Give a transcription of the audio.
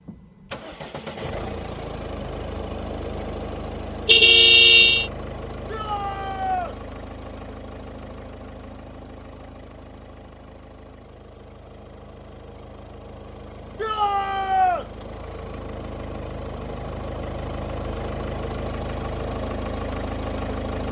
(no speech)